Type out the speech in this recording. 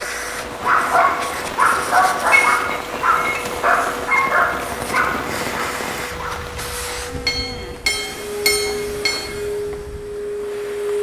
(no speech)